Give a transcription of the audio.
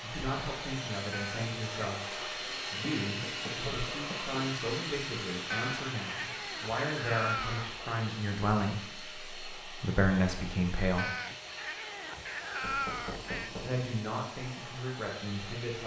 Do not obtain evidence and yourself. B. Suppose huge crimes so vindictively answer him. Why are there unpunished crimes in your dwelling? The Baroness became pale. And I do not think you can regret the intended